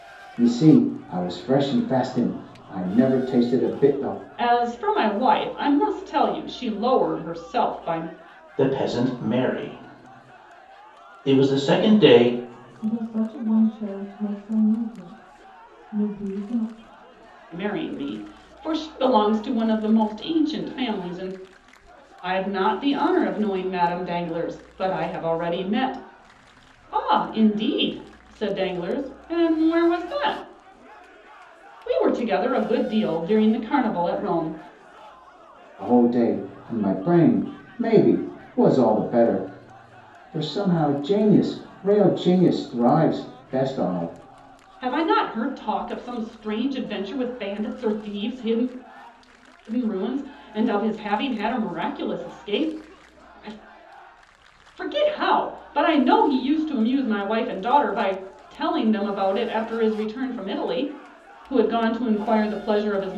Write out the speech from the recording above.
You see, I was fresh and fasting. I never tasted a bit of... As for my wife, I must tell you, she lowered herself by... The peasant Mary. It was the second day... It is such a one chose to make some movement. Marrying me, for she belongs to one of the most ancient families, and I have not the honor of knowing Madame Danglars, but I have already met. Ah, indeed, said Danglars, and where was that? We were together a good deal during the carnival at Rome. A whole day, and my brain, maybe, was all the better. For somehow genius, real genius, thrives best on it. Have I not heard talk of some strange adventure with bandits or thieves hidden in ruins, and of his having had a miraculous escape? I forget how, but I know he used to amuse my wife and daughter by telling them about it after his return from Italy, who had gone to inquire the pleasure of his